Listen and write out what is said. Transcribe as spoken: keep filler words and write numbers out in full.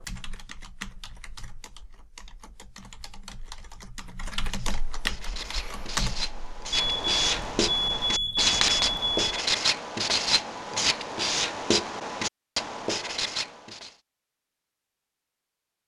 (no speech)